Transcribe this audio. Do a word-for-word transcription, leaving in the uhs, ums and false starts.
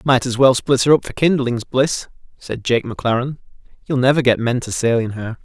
"Might as well split her up for kindling's bliss," said Jake McLaren. "You'll never get men to sailing her."